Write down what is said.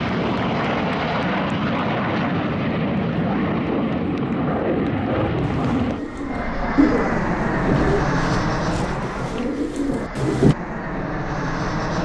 (no speech)